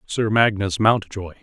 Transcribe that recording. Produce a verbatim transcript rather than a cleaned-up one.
Sir Magnus Mountjoy.